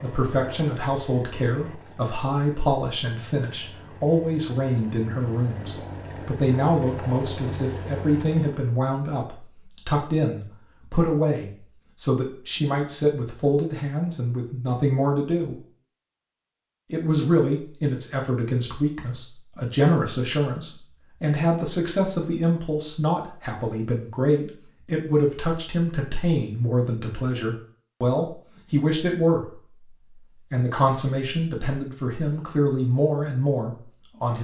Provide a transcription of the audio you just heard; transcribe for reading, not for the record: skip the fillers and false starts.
The perfection of household care, of high polish and finish, always reigned in her rooms, but they now looked most as if everything had been wound up, tucked in, put away, so that she might sit with folded hands and with nothing more to do. It was really, in its effort against weakness, a generous assurance, and had the success of the impulse not happily been great, it would have touched him to pain more than to pleasure. Well, he wished it were, and the consummation depended for him clearly more and more on his